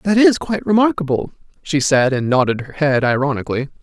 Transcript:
"That is quite remarkable," she said and nodded her head ironically.